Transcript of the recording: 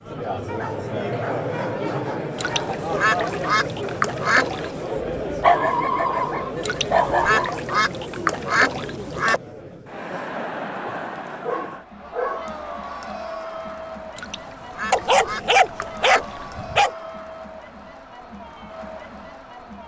(no speech)